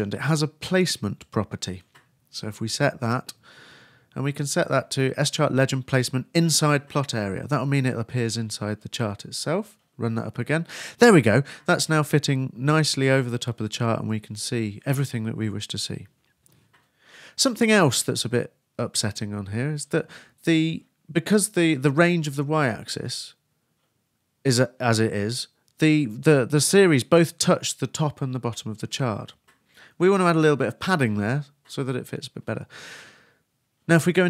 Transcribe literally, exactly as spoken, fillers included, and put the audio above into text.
and it has a placement property. So if we set that, and we can set that to schart legend placement inside plot area. That'll mean it appears inside the chart itself. Run that up again. There we go. That's now fitting nicely over the top of the chart, and we can see everything that we wish to see. Something else that's a bit upsetting on here is that the because the the range of the y-axis is a, as it is, the the the series both touch the top and the bottom of the chart. We want to add a little bit of padding there so that it fits a bit better. Now, if we go